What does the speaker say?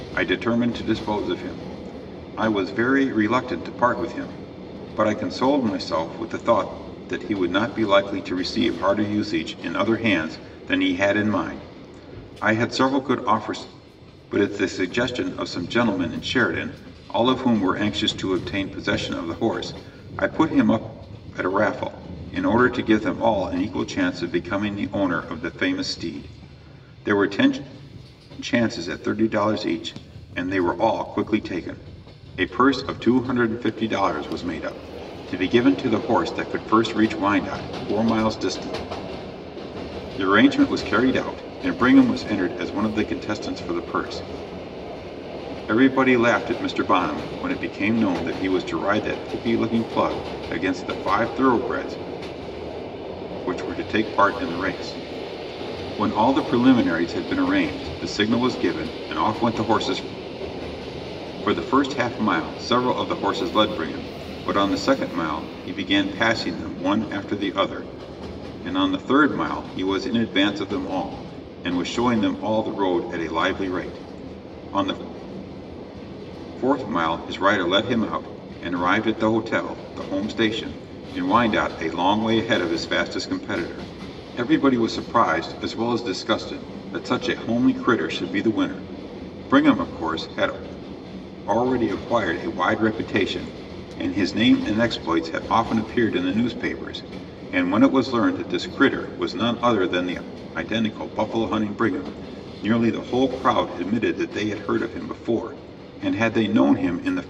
I determined to dispose of him. I was very reluctant to part with him, but I consoled myself with the thought that he would not be likely to receive harder usage in other hands than he had in mine. I had several good offers, but at the suggestion of some gentlemen in Sheridan, all of whom were anxious to obtain possession of the horse, I put him up at a raffle, in order to give them all an equal chance of becoming the owner of the famous steed. There were 10 chances at $30 each, and they were all quickly taken. A purse of $250 was made up, to be given to the horse that could first reach Wyandotte, 4 miles distant. The arrangement was carried out, and Brigham was entered as one of the contestants for the purse. Everybody laughed at Mr. Bonham when it became known that he was to ride that pokey-looking plug against the 5 thoroughbreds which were to take part in the race. When all the preliminaries had been arranged, the signal was given, and off went the horses. For the first half mile, several of the horses led Brigham, but on the second mile he began passing them one after the other, and on the third mile he was in advance of them all, and was showing them all the road at a lively rate. On the 4th mile his rider led him out, and arrived at the hotel, the home station, in Wyandotte, a long way ahead of his fastest competitor. Everybody was surprised as well as disgusted that such a homely critter should be the winner. Brigham, of course, had already acquired a wide reputation, and his name and exploits had often appeared in the newspapers, and when it was learned that this critter was none other than the identical buffalo hunting Brigham, nearly the whole crowd admitted that they had heard of him before, and had they known him in the